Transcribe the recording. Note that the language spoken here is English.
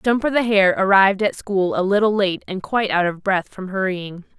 Jumper the Hare arrived at school a little late and quite out of breath from hurrying.